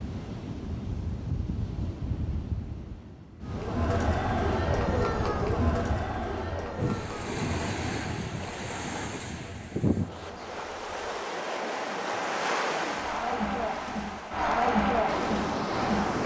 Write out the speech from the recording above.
(no speech)